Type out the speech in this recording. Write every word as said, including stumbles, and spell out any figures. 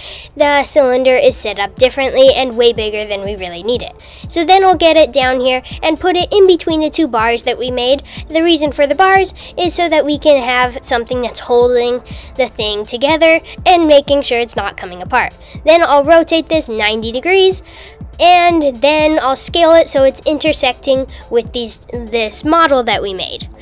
the cylinder is set up differently and way bigger than we really need it. So then we'll get it down here and put it in between the two bars that we made. The reason for the bars is so that we can have something that's holding the thing together and making sure it's not coming apart. Then I'll rotate this ninety degrees, and then I'll scale it so it's intersecting with these this model that we made.